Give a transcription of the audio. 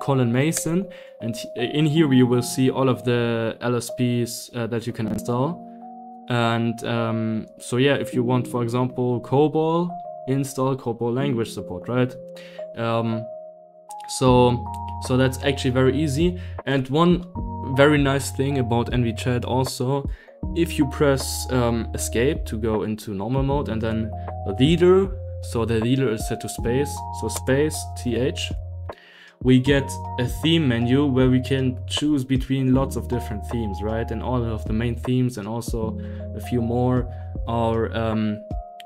Colin Mason, and in here you will see all of the LSPs that you can install. And so yeah, if you want, for example, COBOL, install COBOL language support, right? So that's actually very easy. And one very nice thing about NVChat also, if you press escape to go into normal mode and then leader, so the leader is set to space, so space th, we get a theme menu where we can choose between lots of different themes, right? And all of the main themes and also a few more are